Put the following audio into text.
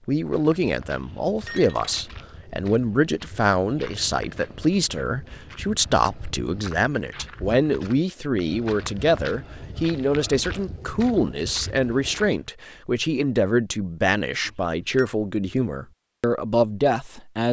We were looking at them, all three of us, and when Bridget found a sight that pleased her, she would stop to examine it. When we three were together, he noticed a certain coolness and restraint, which he endeavored to banish by cheerful good humor. Above death, as